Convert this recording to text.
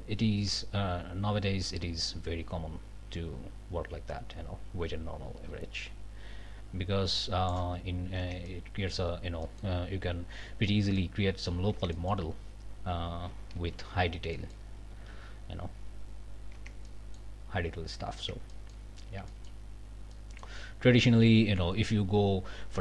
it is nowadays it is very common to work like that, you know, weighted normal average, because it creates a, you know, you can pretty easily create some low poly model with high detail, you know, high detail stuff. So yeah, traditionally, you know, if you go for